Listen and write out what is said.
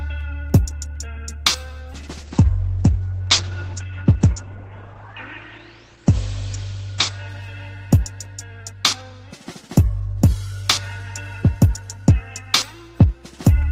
(no speech)